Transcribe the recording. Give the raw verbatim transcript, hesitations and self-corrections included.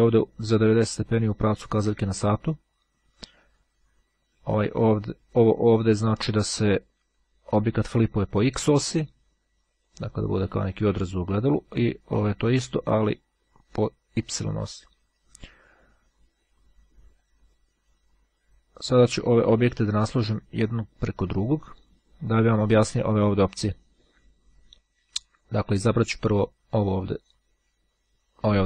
ovdje za devedeset stepeni u pravcu kazaljke na satu. Ovaj ovdje, ovo ovdje znači da se objekat flipuje po x osi, dakle da bude kao neki odraz u ogledalu, i ovo je to isto, ali po y osi. Sada ću ove objekte da nasložim jednog preko drugog, da bi vam objasnio ove ovdje opcije. Dakle, izabrat ću prvo ovo ovdje, ovaj